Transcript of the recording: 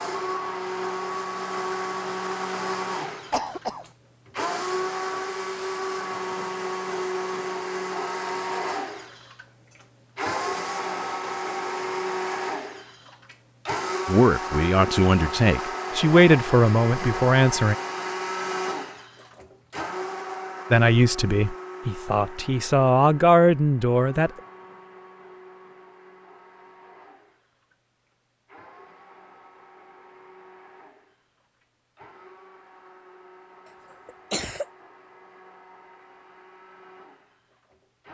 Work we ought to undertake. She waited for a moment before answering. Than I used to be. He thought he saw a garden door that...